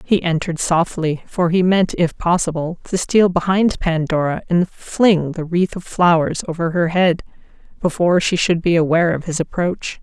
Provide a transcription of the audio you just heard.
He entered softly, for he meant, if possible, to steal behind Pandora and fling the wreath of flowers over her head before she should be aware of his approach.